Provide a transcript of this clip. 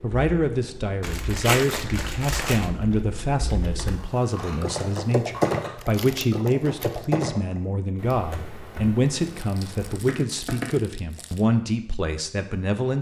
The writer of this diary desires to be cast down under the facilness and plausibleness of his nature, by which he labors to please men more than God, and whence it comes that the wicked speak good of him. One deep place, that benevolent